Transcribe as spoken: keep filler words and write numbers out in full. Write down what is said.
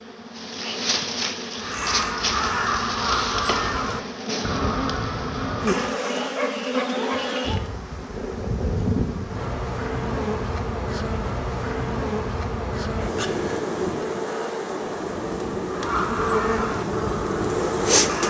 (no speech)